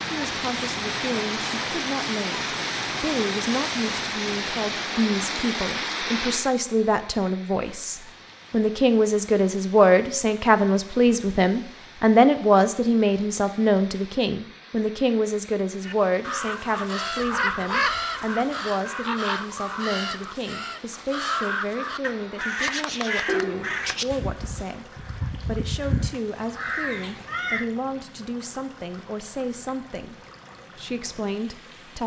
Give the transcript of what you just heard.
She was conscious of a feeling she could not name. Billy was not used to being called "these people" in precisely that tone of voice. When the king was as good as his word, St. Kavin was pleased with him, and then it was that he made himself known to the king. When the king was as good as his word, St. Kavin was pleased with him, and then it was that he made himself known to the king. His face showed very clearly that he did not know what to do, or what to say. But it showed, too, as clearly, that he longed to do something, or say something. She explained,